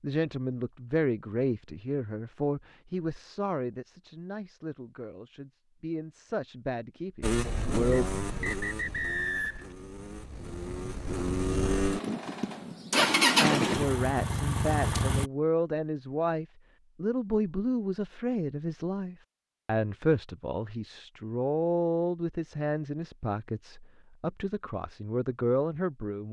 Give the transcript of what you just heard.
The gentleman looked very grave to hear her, for he was sorry that such a nice little girl should be in such bad keeping. Well, as for rats and bats and the world and his wife, Little Boy Blue was afraid of his life. And first of all he strolled with his hands in his pockets up to the crossing where the girl and her broom